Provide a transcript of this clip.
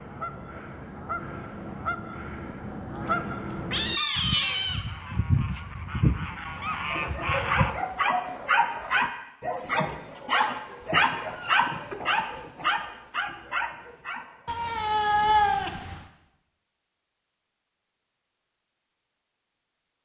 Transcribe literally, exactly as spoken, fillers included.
(no speech)